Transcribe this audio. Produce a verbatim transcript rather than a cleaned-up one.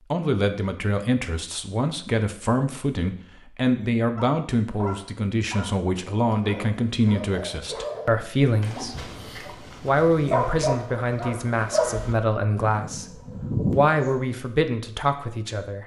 Only let the material interests once get a firm footing, and they are bound to impose the conditions on which alone they can continue to exist. Our feelings. Why were we imprisoned behind these masks of metal and glass? Why were we forbidden to talk with each other?